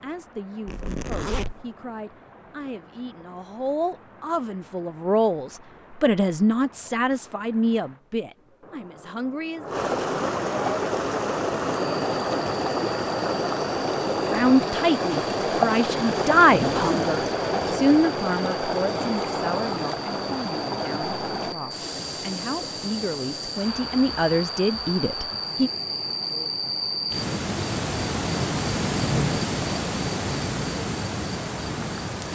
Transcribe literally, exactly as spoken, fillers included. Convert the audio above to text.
As the youth approached, he cried, "I have eaten a whole ovenful of rolls, but it has not satisfied me a bit. I'm as hungry as bound tightly, or I should die of hunger." Soon the farmer poured some sour milk and cornmeal down into the trough, and how eagerly Squinty and the others did eat it! He